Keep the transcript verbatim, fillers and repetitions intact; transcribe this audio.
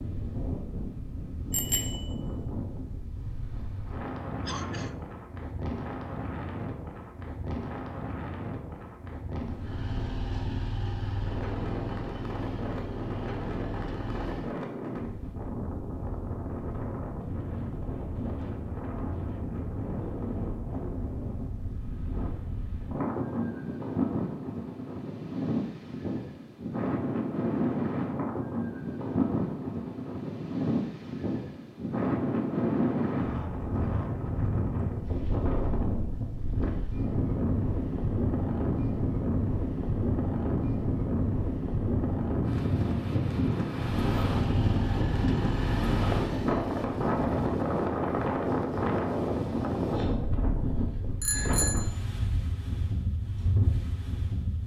(no speech)